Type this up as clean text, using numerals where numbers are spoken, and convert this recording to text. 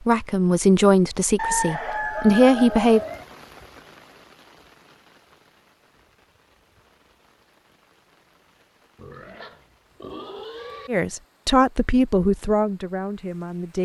Rackham was enjoined to secrecy, and here he behaved. Taught the people who thronged around him on the day